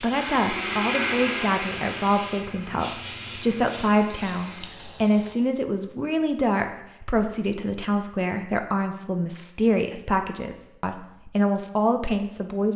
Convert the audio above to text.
But at dusk all the boys gathered at Rob Fulton's house, just outside town, and as soon as it was really dark proceeded to the town square, their arms full of mysterious packages, and almost all the paints the boys